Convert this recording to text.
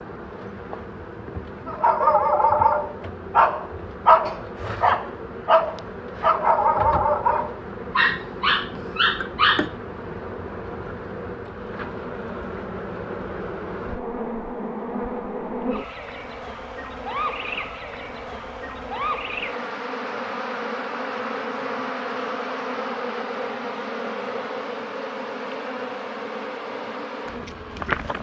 (no speech)